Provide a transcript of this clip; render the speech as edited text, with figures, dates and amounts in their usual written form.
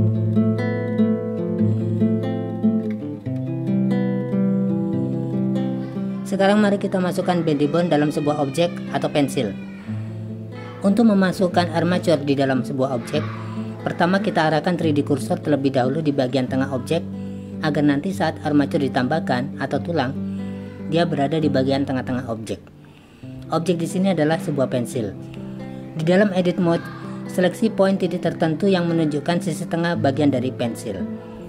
Sekarang mari kita masukkan bend ribbon dalam sebuah objek atau pensil. Untuk memasukkan armature di dalam sebuah objek, pertama kita arahkan 3D cursor terlebih dahulu di bagian tengah objek, agar nanti saat armature ditambahkan atau tulang, dia berada di bagian tengah-tengah objek. Objek di sini adalah sebuah pensil. Di dalam edit mode, seleksi poin titik tertentu yang menunjukkan sisi tengah bagian dari pensil.